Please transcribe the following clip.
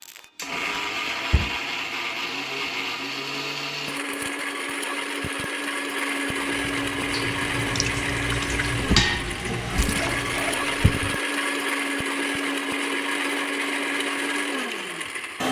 (no speech)